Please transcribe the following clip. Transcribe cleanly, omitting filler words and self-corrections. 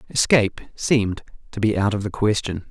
Escape seemed to be out of the question.